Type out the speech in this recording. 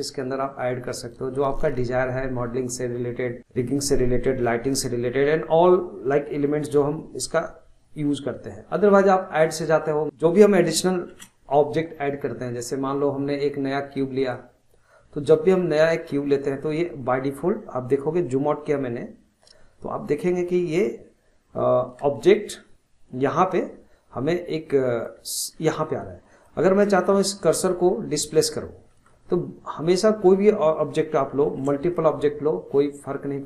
इसके अंदर आप ऐड कर सकते हो जो आपका डिजायर है, मॉडलिंग से रिलेटेड, रिगिंग से रिलेटेड, लाइटिंग से related and all like elements जो हम इसका यूज करते हैं। अदरवाइज आप ऐड से जाते हो, जो भी हम एडिशनल ऑब्जेक्ट ऐड करते हैं, जैसे मान लो हमने एक नया क्यूब लिया, तो जब भी हम नया एक क्यूब लेते हैं तो ये बाय डिफॉल्ट आप देखोगे जूम आउट किया मैंने, तो आप देखेंगे कि ये ऑब्जेक्ट यहाँ पे हमें एक यहाँ पे आ रहा है। अगर मैं चाहता हूँ इस कर्सर को डिस्प्लेस करूँ, तो हमेशा कोई भी ऑब्जेक्ट आप लो, मल्टीपल ऑब्जेक्ट लो, कोई फर्क नहीं